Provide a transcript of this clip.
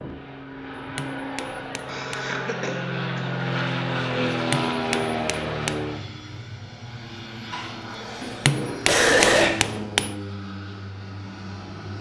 (no speech)